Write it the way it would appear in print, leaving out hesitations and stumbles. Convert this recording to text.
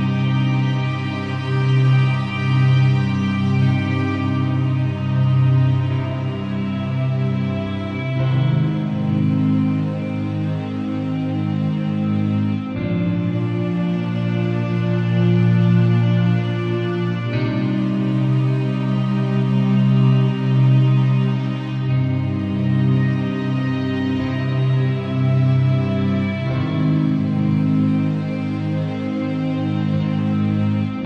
(no speech)